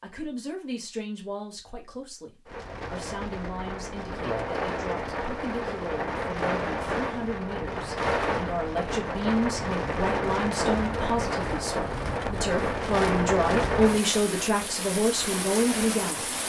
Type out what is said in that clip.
I could observe these strange walls quite closely. Our sounding lines indicate that they dropped perpendicularly for more than 300 meters, and our electric beams made bright limestone positively swell. The turf, hard and dry, only showed the tracks of a horse when going in a gallop.